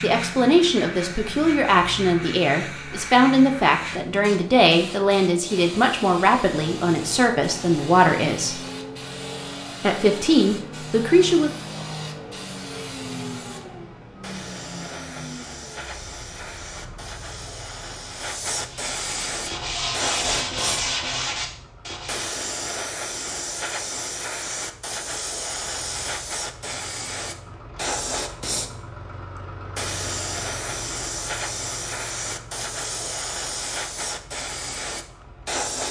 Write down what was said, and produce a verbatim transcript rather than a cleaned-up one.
The explanation of this peculiar action of the air is found in the fact that during the day the land is heated much more rapidly on its surface than the water is. At fifteen, Lucretia was